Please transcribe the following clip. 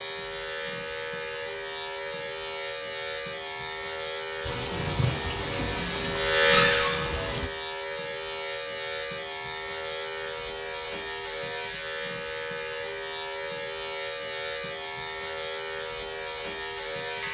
(no speech)